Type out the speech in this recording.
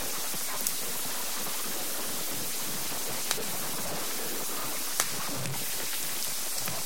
(no speech)